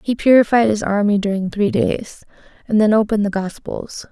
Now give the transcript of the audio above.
He purified his army during 3 days, and then opened the Gospels.